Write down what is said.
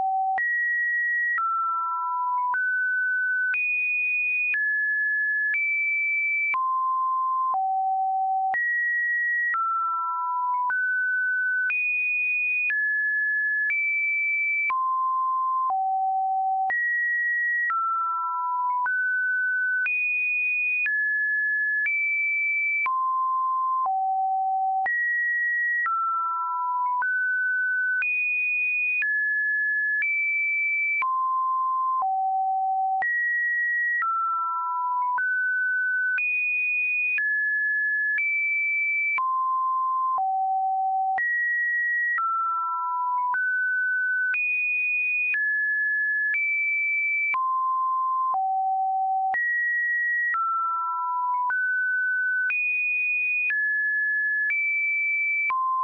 (no speech)